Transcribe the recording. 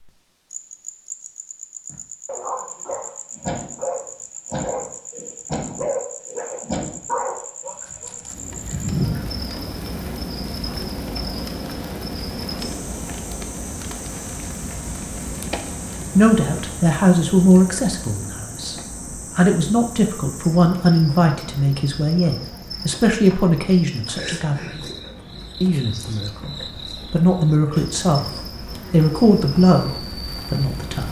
No doubt their houses were more accessible than ours, and it was not difficult for one uninvited to make his way in, especially upon occasion of such a gathering. Occasion is the miracle, but not the miracle itself. They record the blow, but not the touch.